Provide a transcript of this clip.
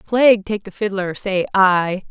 Plague, take the fiddler, say I.